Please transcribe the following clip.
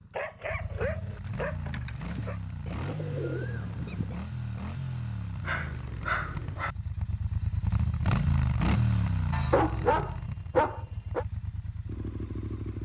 (no speech)